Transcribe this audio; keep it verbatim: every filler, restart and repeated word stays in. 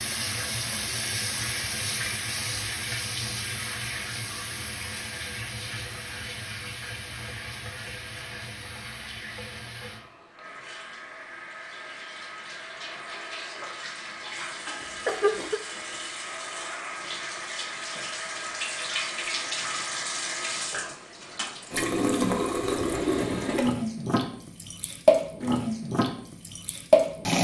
(no speech)